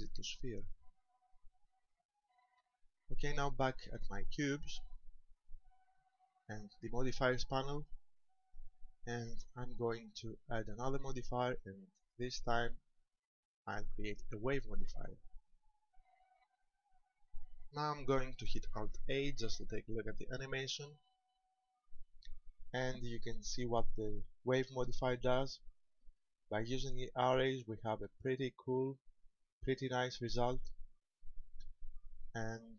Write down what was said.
the sphere. Okay, now back at my cubes and the modifiers panel, and I'm going to add another modifier, and this time I'll create a wave modifier. Now I'm going to hit Alt A just to take a look at the animation, and you can see what the wave modifier does. By using the arrays we have a pretty cool, pretty nice result, and